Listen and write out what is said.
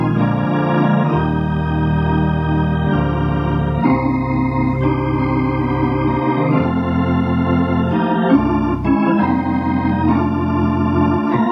(no speech)